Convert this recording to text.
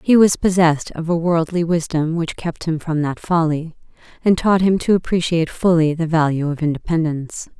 He was possessed of a worldly wisdom which kept him from that folly, and taught him to appreciate fully the value of independence.